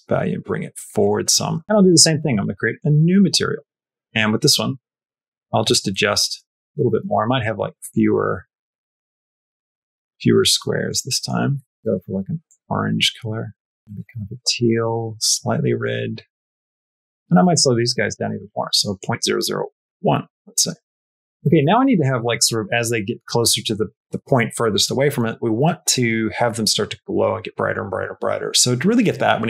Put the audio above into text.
value and bring it forward some. And I'll do the same thing. I'm going to create a new material. And with this one, I'll just adjust a little bit more. I might have like fewer squares this time. Go for like an orange color, maybe kind of a teal, slightly red. And I might slow these guys down even more. So 0.001, let's say. Okay, now I need to have like sort of as they get closer to the point furthest away from it, we want to have them start to glow and get brighter and brighter and brighter. So to really get that, we